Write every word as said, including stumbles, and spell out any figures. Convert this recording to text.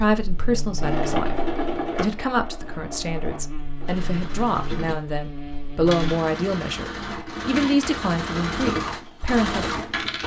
private and personal side of his life, it had come up to the current standards, and if it had dropped, now and then, below a more ideal measure, even these declined from being brief, parenthetical.